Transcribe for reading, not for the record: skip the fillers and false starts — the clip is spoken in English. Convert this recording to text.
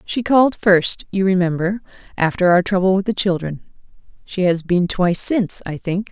She called first, you remember, after our trouble with the children. She has been twice since, I think.